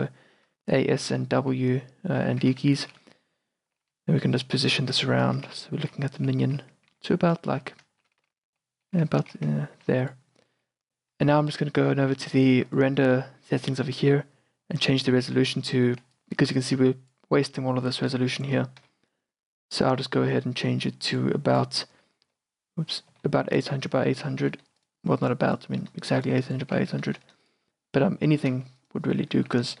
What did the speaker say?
A, S, and W and D keys. Then we can just position this around. So we're looking at the minion to about there. And now I'm just going to go over to the render settings over here and change the resolution to, because you can see we're wasting all of this resolution here. So I'll just go ahead and change it to about 800 by 800. Well, not about, I mean exactly 800 by 800. But anything would really do, because